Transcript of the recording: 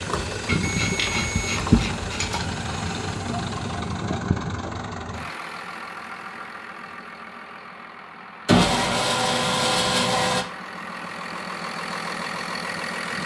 (no speech)